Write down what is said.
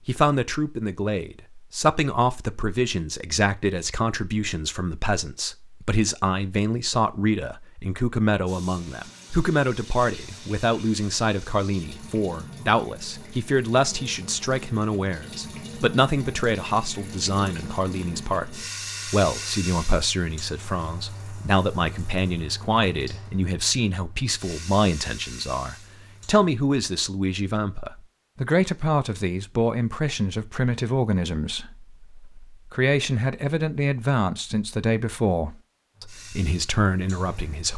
He found the troop in the glade, supping off the provisions exacted as contributions from the peasants, but his eye vainly sought Rita and Cucumetto among them. Cucumetto departed, without losing sight of Carlini, for, doubtless, he feared lest he should strike him unawares, but nothing betrayed a hostile design on Carlini's part. "Well, Signor Pastrini," said Franz, "now that my companion is quieted, and you have seen how peaceful my intentions are, tell me who is this Luigi Vampa?" The greater part of these bore impressions of primitive organisms. Creation had evidently advanced since the day before. In his turn interrupting his